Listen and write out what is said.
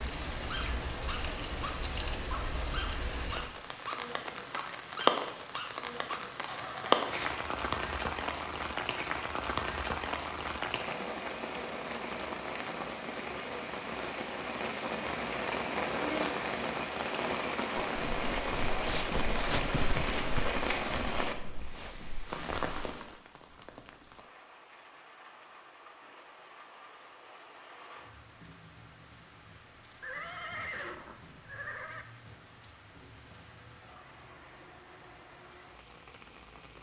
(no speech)